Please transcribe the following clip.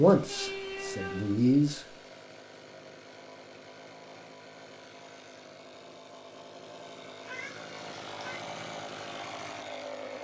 "Once," said Louise.